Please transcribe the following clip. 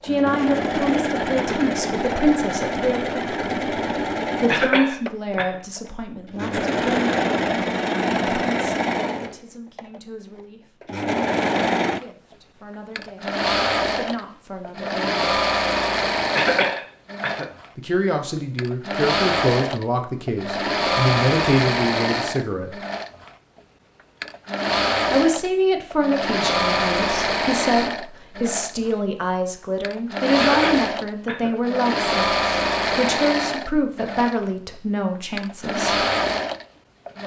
She and I had promised to play tennis with the princess at 3 o'clock. The town's glare of disappointment lasted longer. Once egotism came to his relief. A gift for another day, but not for another day. The curiosity dealer carefully closed and locked the case, and then meditatively rolled a cigarette. I was saving it for an occasion, Your Highness, he said, his steely eyes glittering. It is on record that they were love sex, which goes to prove that Beverly took no chances.